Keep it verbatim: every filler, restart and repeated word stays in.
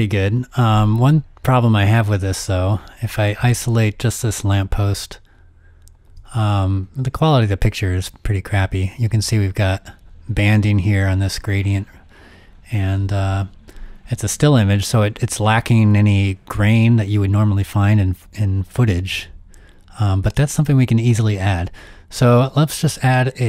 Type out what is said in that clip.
good. Um, one problem I have with this though, if I isolate just this lamppost, um, the quality of the picture is pretty crappy. You can see we've got banding here on this gradient, and uh, it's a still image, so it, it's lacking any grain that you would normally find in, in footage. Um, but that's something we can easily add. So let's just add a